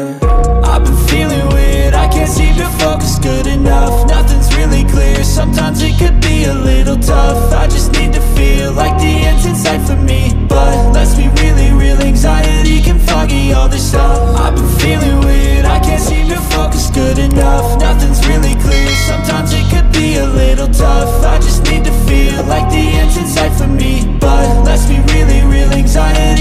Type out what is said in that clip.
I've been feeling weird, I can't seem to focus good enough. Nothing's really clear, sometimes it could be a little tough. I just need to feel like the end's in sight for me, but let's be really real, anxiety can foggy all this stuff. I've been feeling weird, I can't seem to focus good enough. Nothing's really clear, sometimes it could be a little tough. I just need to feel like the end's in sight for me, but let's be really real, anxiety